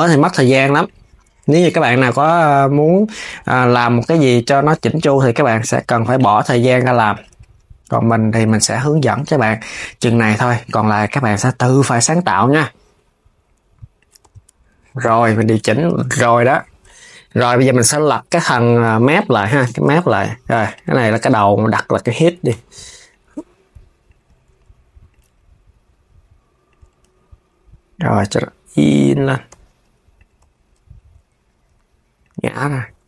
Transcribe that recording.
thì mất thời gian lắm. Nếu như các bạn nào có muốn làm một cái gì cho nó chỉnh chu thì các bạn sẽ cần phải bỏ thời gian ra làm. Còn mình thì mình sẽ hướng dẫn cho bạn chừng này thôi, còn lại các bạn sẽ tự phải sáng tạo nha. Rồi mình điều chỉnh rồi đó. Rồi bây giờ mình sẽ lập cái thằng map lại ha, cái map lại. Rồi cái này là cái đầu, đặt là cái head đi. Rồi cho nó in lên. Nhả ra.